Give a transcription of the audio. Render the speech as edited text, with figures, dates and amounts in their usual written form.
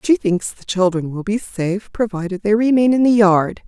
She thinks the children will be safe provided they remain in the yard.